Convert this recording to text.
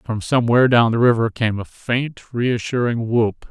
From somewhere down the river came a faint, reassuring whoop.